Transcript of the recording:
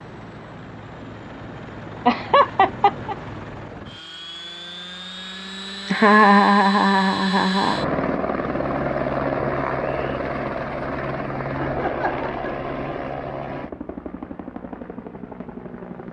(no speech)